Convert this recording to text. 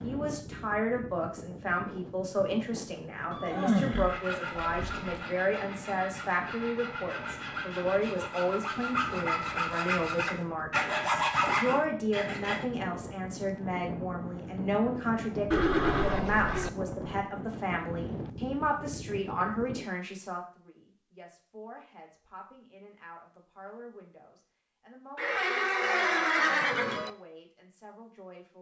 He was tired of books and found people so interesting now that Mr. Brooke was obliged to make very unsatisfactory reports, for Laurie was always playing truant and running over to the Marjorie's. "You're a dear, if nothing else," answered Meg warmly, and no one contradicted her, for the mouse was the pet of the family. Came up the street, on her return she saw three, yes, four heads popping in and out of the parlor windows, and the moment she saw them, Laura waved, and several joyful